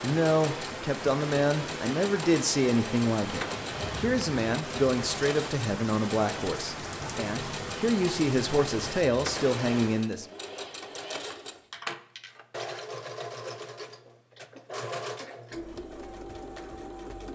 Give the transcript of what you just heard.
No, kept on the man, I never did see anything like it. Here is a man going straight up to heaven on a black horse. And here you see his horse's tail still hanging in this.